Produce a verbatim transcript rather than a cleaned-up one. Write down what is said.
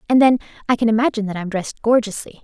And then I can imagine that I'm dressed gorgeously.